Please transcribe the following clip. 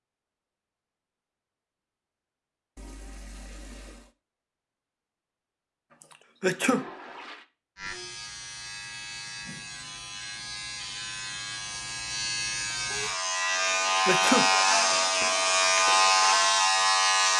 Achoo! Achoo!